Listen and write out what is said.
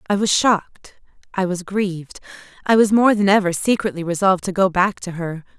I was shocked. I was grieved. I was more than ever secretly resolved to go back to her,